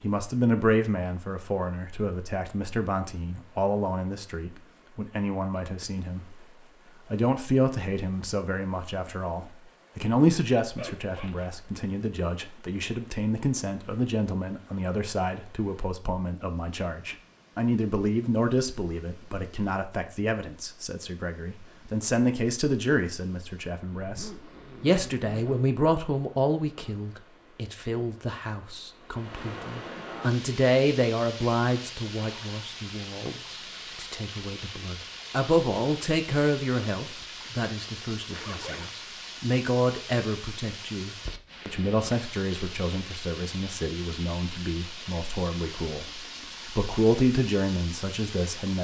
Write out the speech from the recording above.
He must have been a brave man for a foreigner to have attacked Mr. Bonteen all alone in the street, when any one might have seen him. I don't feel to hate him so very much after all. I can only suggest, Mr. Chaffanbrass, continued the judge, that you should obtain the consent of the gentleman on the other side to a postponement of my charge. I neither believe nor disbelieve it, but it cannot affect the evidence, said Sir Gregory. Then send the case to the jury, said Mr. Chaffanbrass. Yesterday, when we brought home all we killed, it filled the house completely, and today they are obliged to whitewash the walls to take away the blood. Above all, take care of your health. That is the first of blessings. May God ever protect you. Which Middlesex juries were chosen for service in the city was known to be most horribly cruel. But cruelty to jurymen such as this had never